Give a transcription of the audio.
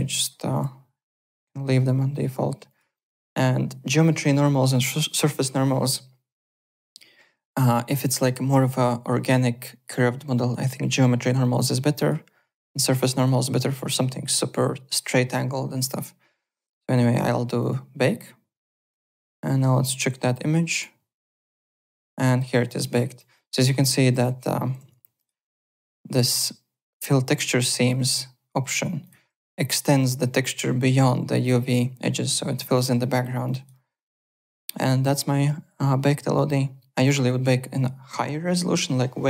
just leave them on default. And geometry normals and surface normals, if it's like more of a organic curved model, I think geometry normals is better, and surface normals better for something super straight angled and stuff. So anyway, I'll do bake, and now let's check that image, and here it is baked. So as you can see that this fill texture seams option extends the texture beyond the UV edges, so it fills in the background. And that's my baked LOD. I usually would bake in a higher resolution, like way